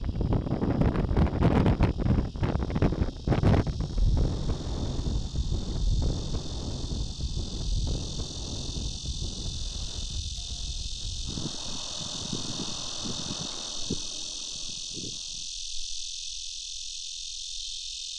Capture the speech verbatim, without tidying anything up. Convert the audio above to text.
(no speech)